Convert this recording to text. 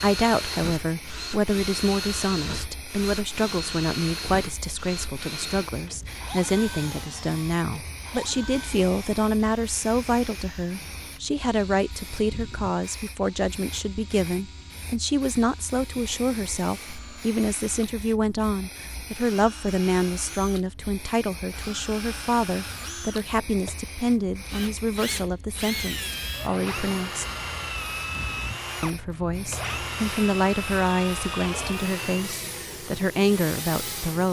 I doubt, however, whether it is more dishonest, and whether struggles were not made quite as disgraceful to the strugglers as anything that is done now. But she did feel that on a matter so vital to her, she had a right to plead her cause before judgment should be given, and she was not slow to assure herself, even as this interview went on, that her love for the man was strong enough to entitle her to assure her father that her happiness depended on his reversal of the sentence already pronounced. Of her voice, and from the light of her eye as he glanced into her face, that her anger about Thoreau